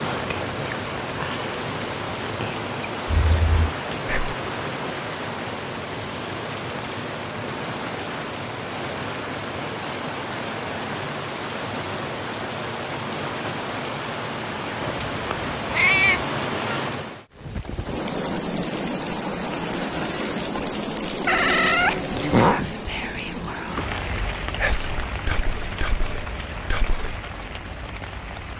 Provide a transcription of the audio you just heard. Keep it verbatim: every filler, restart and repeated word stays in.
Look into its eyes. It sees me. To our fairy world. F W W W